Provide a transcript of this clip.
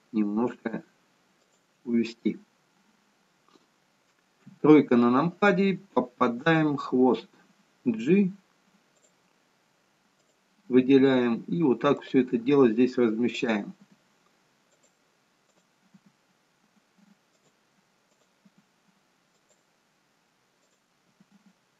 немножко увести. Тройка на нампаде, попадаем хвост G, выделяем и вот так все это дело здесь размещаем.